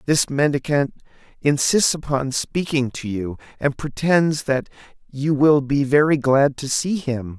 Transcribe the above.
This mendicant insists upon speaking to you and pretends that you will be very glad to see him.